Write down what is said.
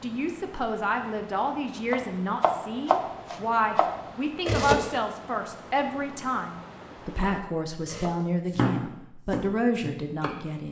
Do you suppose I've lived all these years and not seen? Why, we think of ourselves first every time." The pack horse was found near the camp, but Derosier did not get in.